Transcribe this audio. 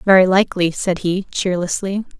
"Very likely," said he, cheerlessly.